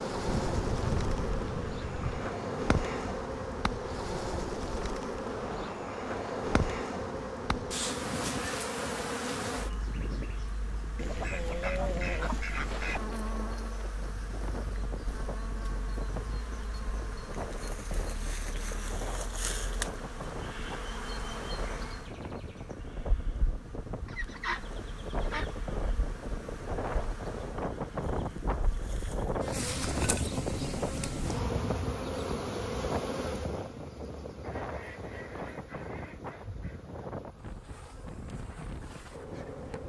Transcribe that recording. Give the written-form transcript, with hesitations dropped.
(no speech)